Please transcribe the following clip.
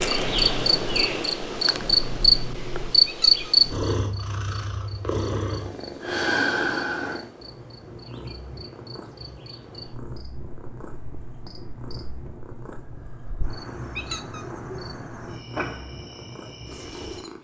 (no speech)